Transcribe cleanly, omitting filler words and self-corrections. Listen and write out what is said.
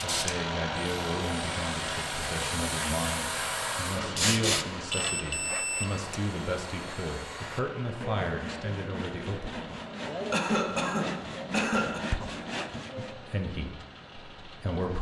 say, the idea William began to take possession of his mind. He must yield to necessity. He must do the best he could. The curtain of fire extended over the opening. And heat. And we're